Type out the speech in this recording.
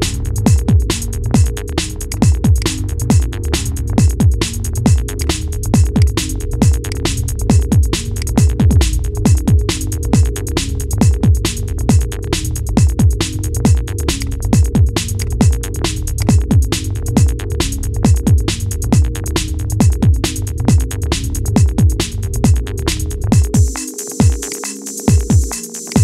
(no speech)